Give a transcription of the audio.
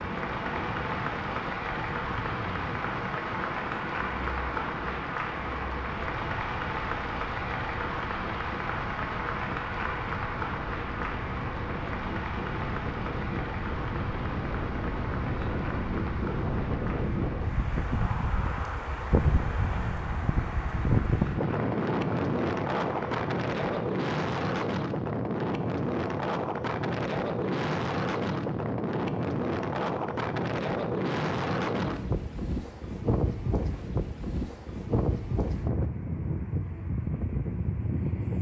(no speech)